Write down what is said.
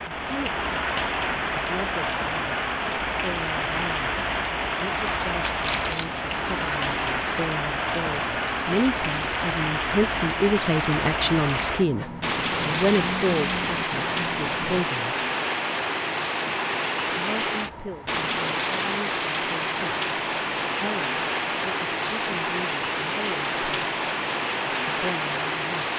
Chemicals is global economy. Not just those supermarkets go out of date. Many fats have an intensely irritating action on the skin, and when absorbed, act as active poisons. Morrison's pills contain calories and ginseng. Calories, also the chief ingredient in Hawaiian's pills. The brand name is off.